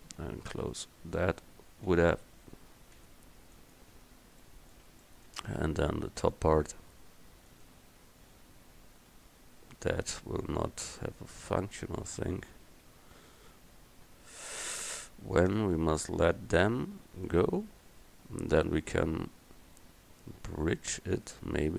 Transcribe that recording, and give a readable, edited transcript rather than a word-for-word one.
and close that with that. And then the top part, that will not have a functional thing. When we must let them go, then we can bridge it maybe.